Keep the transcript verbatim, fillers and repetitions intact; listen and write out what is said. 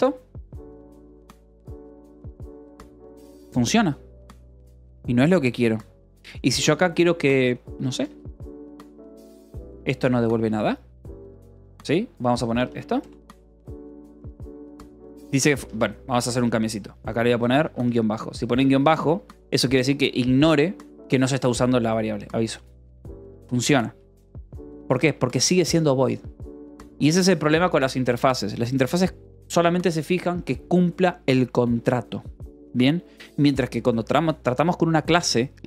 esto funciona. Y no es lo que quiero. Y si yo acá quiero que, no sé, esto no devuelve nada. ¿Sí? Vamos a poner esto. Dice que, bueno, vamos a hacer un cambiecito. Acá le voy a poner un guión bajo. Si ponen guión bajo, eso quiere decir que ignore que no se está usando la variable. Aviso. Funciona. ¿Por qué? Porque sigue siendo void. Y ese es el problema con las interfaces. Las interfaces solamente se fijan que cumpla el contrato. Bien. Mientras que cuando tratamos con una clase,